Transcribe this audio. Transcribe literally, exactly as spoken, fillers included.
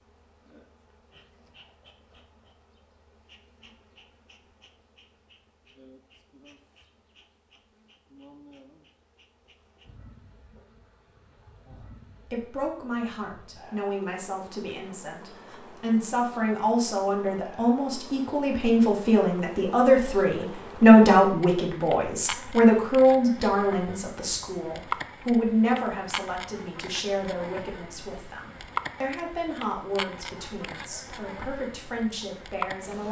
Evet. Evet, biraz dumanlayalım. It broke my heart knowing myself to be innocent, and suffering also under the almost equally painful feeling that the other three, no doubt wicked boys, were the cruel darlings of the school, who would never have selected me to share their wickedness with them. There had been hot words between us, for perfect friendship bears an